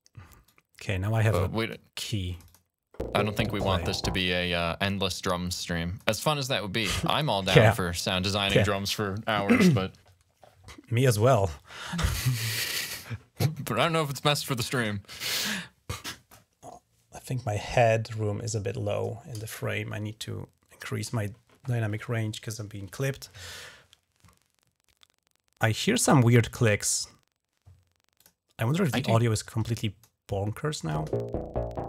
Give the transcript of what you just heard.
Okay, now I have a key. I don't think we want this to be a endless drums stream. As fun as that would be, I'm all down for sound designing drums for hours, but... Me as well. But I don't know if it's best for the stream. I think my head room is a bit low in the frame. I need to increase my dynamic range because I'm being clipped. I hear some weird clicks. I wonder if the audio is completely bonkers now.